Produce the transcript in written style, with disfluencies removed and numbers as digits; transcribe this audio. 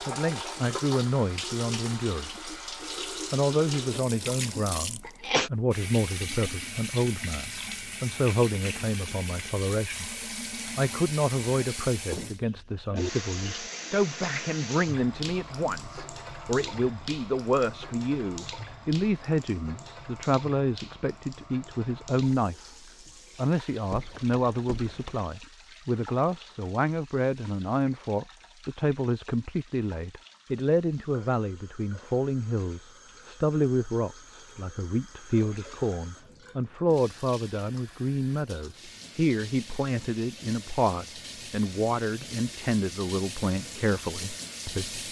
At length I grew annoyed beyond endurance, and although he was on his own ground, and what is more to the purpose, an old man, and so holding a claim upon my toleration, I could not avoid a protest against this uncivil use. Go back and bring them to me at once, or it will be the worse for you. In these hedgings, the traveller is expected to eat with his own knife. Unless he asks, no other will be supplied. With a glass, a wang of bread, and an iron fork, the table is completely laid. It led into a valley between falling hills, stubbly with rocks, like a reaped field of corn, and floored farther down with green meadows. Here he planted it in a pot, and watered and tended the little plant carefully.